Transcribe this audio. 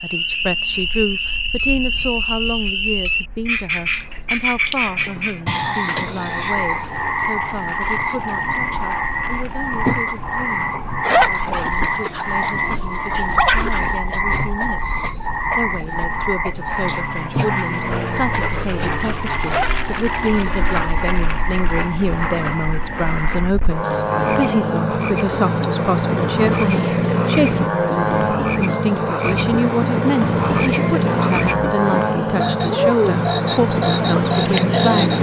At each breath she drew, Bettina saw how long the years had been to her, and how far her home had seemed to lie away, so far that it could not touch her, and was only a sort of dream, a home which made her suddenly begin to cry again every few minutes. Their way led through a bit of sober French woodland, flat as a faded tapestry, but with gleams of live emerald lingering here and there among its browns and ochres. Betty thought, with the softest possible cheerfulness, shaking a little. Instinctively she knew what it meant, and she put out her hand and lightly touched his shoulder, forced themselves between the flags,